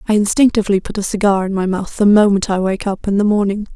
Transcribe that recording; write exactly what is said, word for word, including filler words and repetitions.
I instinctively put a cigar in my mouth the moment I wake up in the morning.